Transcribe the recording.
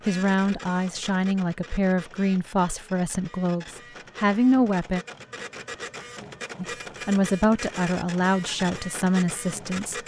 his round eyes shining like a pair of green phosphorescent globes. Having no weapon, and was about to utter a loud shout to summon assistance